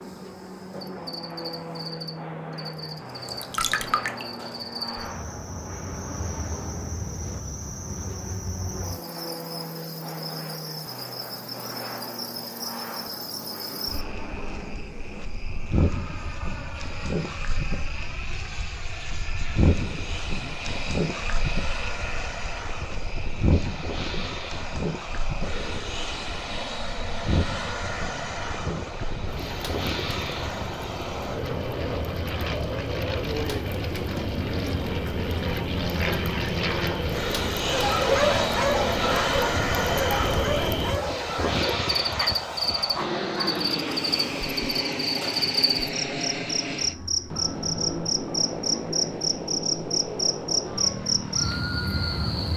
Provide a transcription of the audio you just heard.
(no speech)